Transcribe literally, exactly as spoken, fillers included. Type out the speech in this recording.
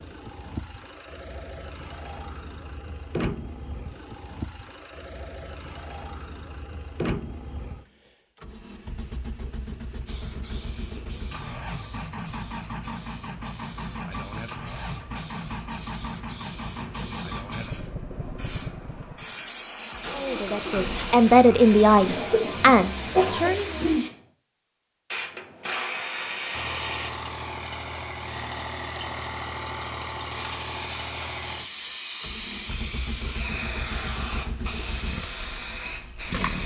Embedded in the ice and turn